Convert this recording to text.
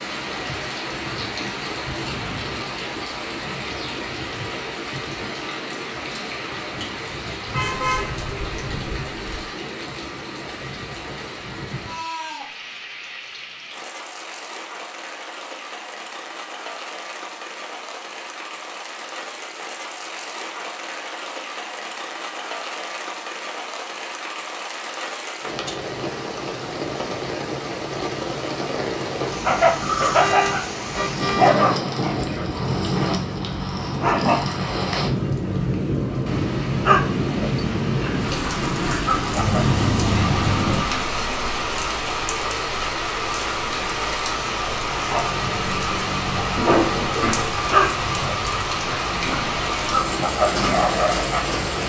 (no speech)